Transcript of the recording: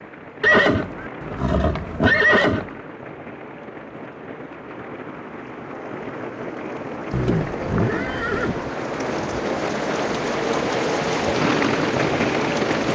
(no speech)